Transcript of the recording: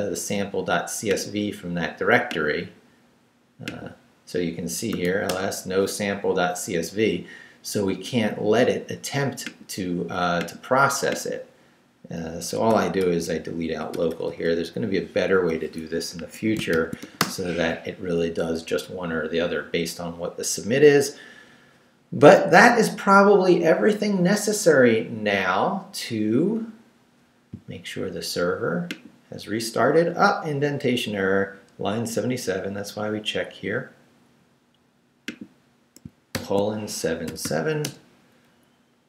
the sample.csv from that directory. So you can see here, ls no sample.csv. So we can't let it attempt to process it. So all I do is I delete out local here. There's going to be a better way to do this in the future so that it really does just one or the other based on what the submit is. But that is probably everything necessary now to make sure the server has restarted. Indentation error, line 77. That's why we check here. :77.